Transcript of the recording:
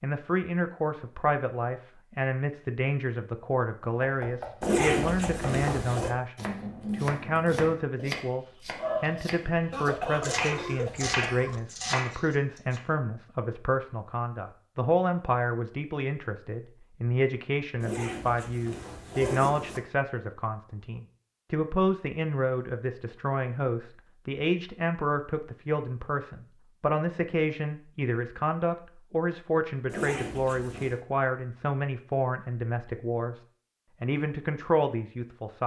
In the free intercourse of private life, and amidst the dangers of the court of Galerius, he had learned to command his own passions, to encounter those of his equals, and to depend for his present safety and future greatness on the prudence and firmness of his personal conduct. The whole empire was deeply interested in the education of these 5 youths, the acknowledged successors of Constantine. To oppose the inroad of this destroying host, the aged emperor took the field in person, but on this occasion either his conduct or his fortune betrayed the glory which he had acquired in so many foreign and domestic wars, and even to control these youthful